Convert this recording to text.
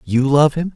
You love him?